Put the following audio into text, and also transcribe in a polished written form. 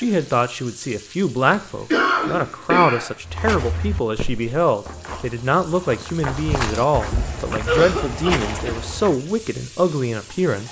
She had thought she would see a few black folk, not a crowd of such terrible people as she beheld. They did not look like human beings at all, but like dreadful demons. They were so wicked and ugly in appearance.